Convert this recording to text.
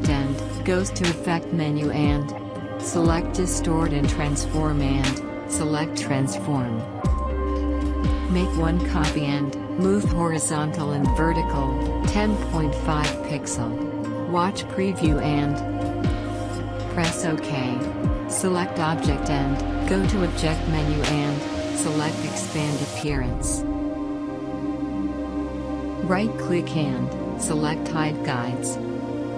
and goes to Effect menu and select Distort and Transform and select Transform. Make one copy and move horizontal and vertical 10.5 pixel. Watch preview and press OK. Select Object and go to Object menu and select Expand Appearance. Right-click and select Hide Guides.